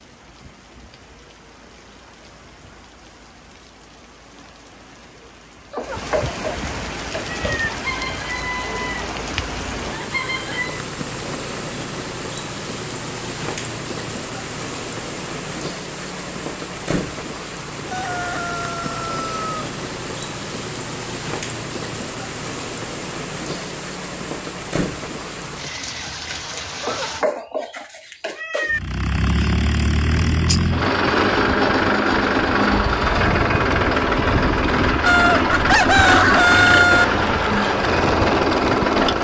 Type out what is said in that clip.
(no speech)